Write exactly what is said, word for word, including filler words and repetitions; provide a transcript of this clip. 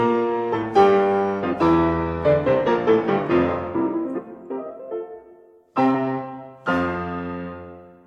(no speech)